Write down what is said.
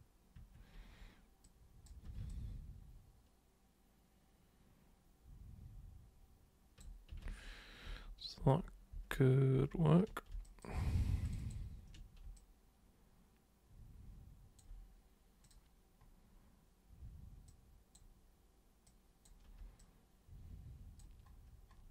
So that could work.